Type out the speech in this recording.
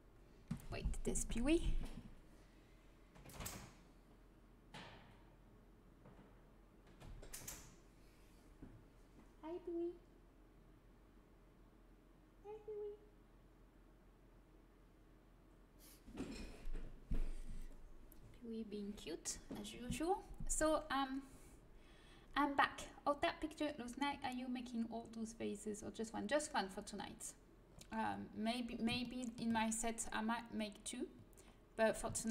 Wait, this Pee-wee. Hi, Pee-wee. Hi, Pee-wee. Pee-wee being cute as usual. So I'm back. Oh, that picture looks nice. Are you making all those faces or just one? Just one for tonight. Maybe in my set I might make 2, but for tonight